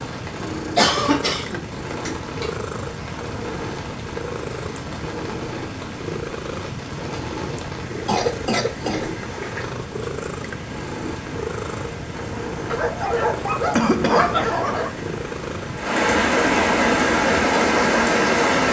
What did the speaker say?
(no speech)